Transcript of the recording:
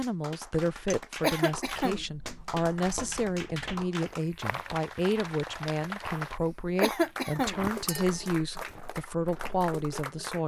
Animals that are fit for domestication are a necessary intermediate agent by aid of which man can appropriate and turn to his use the fertile qualities of the soil.